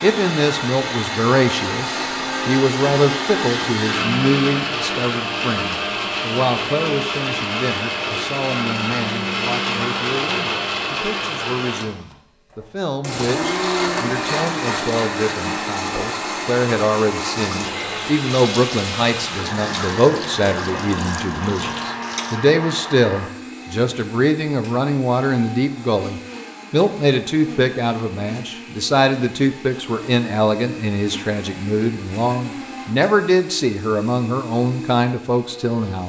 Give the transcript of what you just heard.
If in this milk was veracious, he was rather fickle to his newly discovered friend. But while Claire was finishing dinner, the solemn young man was watching her through a window. The pictures were resumed. The film, which, under 10 or 12 different titles, Claire had already seen, even though Brooklyn Heights does not devote Saturday evening to the movies. The day was still, just a breathing of running water in the deep gully. Milt made a toothpick out of a match, decided the toothpicks were inelegant in his tragic mood, and Long never did see her among her own kind of folks till now.